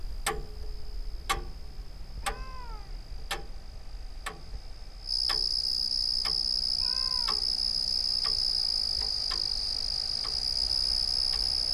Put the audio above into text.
(no speech)